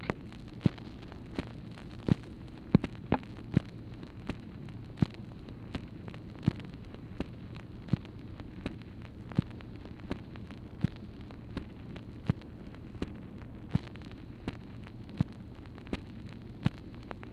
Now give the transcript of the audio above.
(no speech)